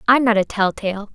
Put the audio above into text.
I'm not a telltale.